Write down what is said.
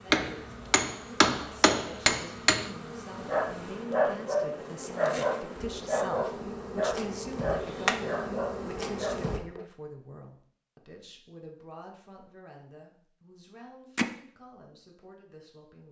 The past centuries became himself and leaned against it as his fictitious self, which to assume like a garden with which to appear before the world. Cottage with a broad front veranda whose round fluted columns supported the sloping